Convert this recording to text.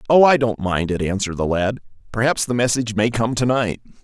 "Oh, I don't mind it," answered the lad. "Perhaps the message may come tonight."